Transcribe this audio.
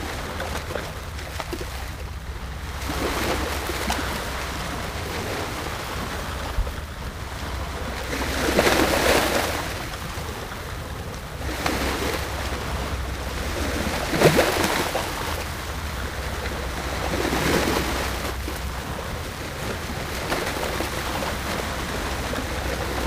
(no speech)